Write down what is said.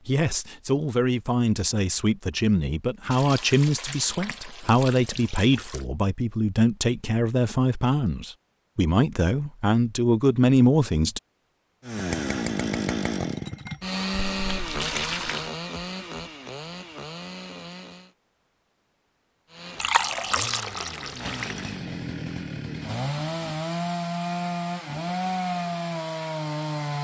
Yes, it's all very fine to say sweep the chimney, but how are chimneys to be swept? How are they to be paid for by people who don't take care of their £5? We might, though, and do a good many more things too.